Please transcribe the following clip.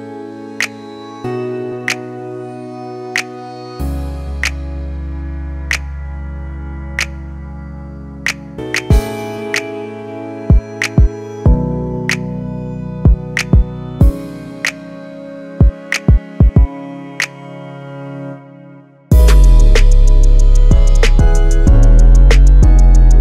(no speech)